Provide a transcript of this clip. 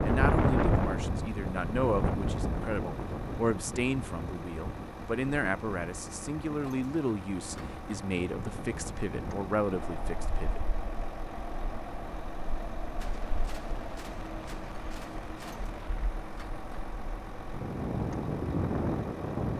And not only do the Martians either not know of, which is incredible, or abstain from the wheel, but in their apparatus singularly little use is made of the fixed pivot, or relatively fixed pivot.